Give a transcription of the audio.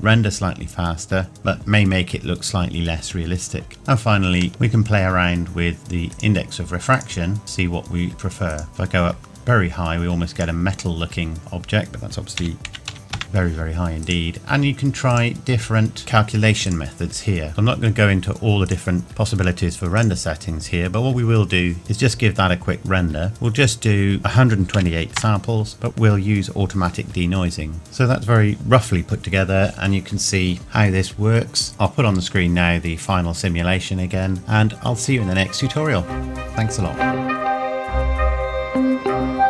render slightly faster, but may make it look slightly less realistic. And finally, we can play around with the index of refraction, see what we prefer. If I go up very high, we almost get a metal looking object, but that's obviously very, very high indeed. And you can try different calculation methods here. I'm not going to go into all the different possibilities for render settings here, but what we will do is just give that a quick render. We'll just do 128 samples, but we'll use automatic denoising. So that's very roughly put together, and you can see how this works. I'll put on the screen now the final simulation again, and I'll see you in the next tutorial. Thanks a lot.